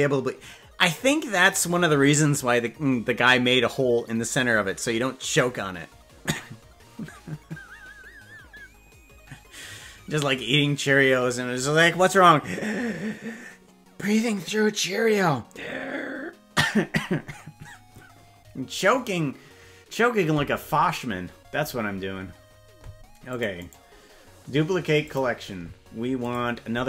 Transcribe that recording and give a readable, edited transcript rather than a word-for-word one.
I think that's one of the reasons why the guy made a hole in the center of it, so you don't choke on it. Just like eating Cheerios, and it's like, what's wrong? Breathing through a Cheerio. Choking like a Foshman. That's what I'm doing. Okay. Duplicate collection. We want another